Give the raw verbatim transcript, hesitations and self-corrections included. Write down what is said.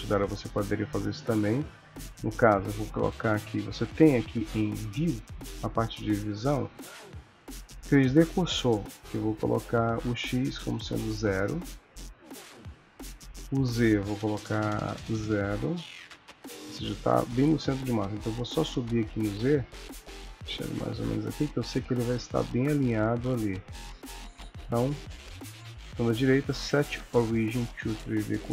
dela você poderia fazer isso também. No caso, eu vou colocar aqui, você tem aqui em View, a parte de visão, três D Cursor, que eu vou colocar o X como sendo zero, o Z eu vou colocar zero, ou seja, está bem no centro de massa, então eu vou só subir aqui no Z, deixar ele mais ou menos aqui, que eu sei que ele vai estar bem alinhado ali. Então, então na direita, Set Origin to três D Cursor.